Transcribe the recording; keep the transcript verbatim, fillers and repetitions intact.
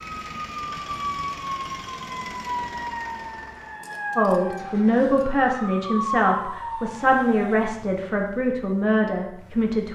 Behold, the noble personage himself was suddenly arrested for a brutal murder committed